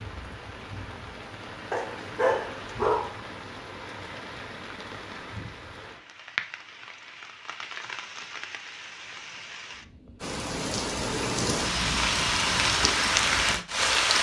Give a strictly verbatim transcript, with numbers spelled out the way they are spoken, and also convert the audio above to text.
(no speech)